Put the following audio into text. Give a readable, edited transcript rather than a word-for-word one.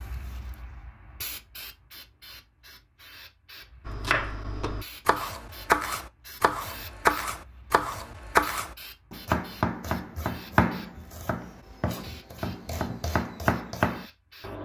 (no speech)